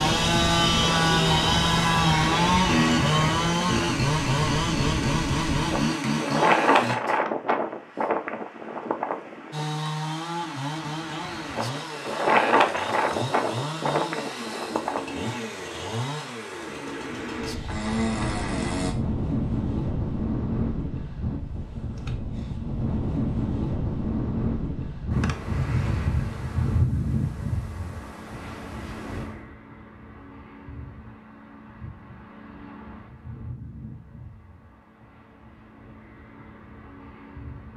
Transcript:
(no speech)